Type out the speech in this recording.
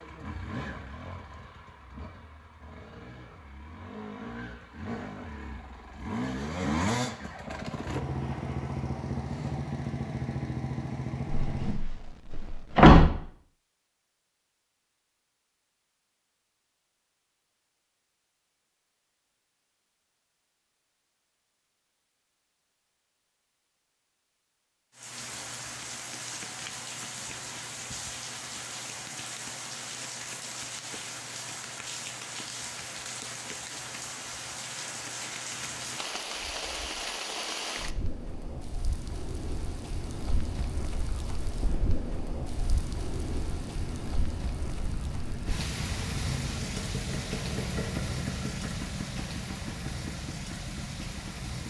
(no speech)